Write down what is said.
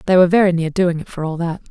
They were very near doing it for all that.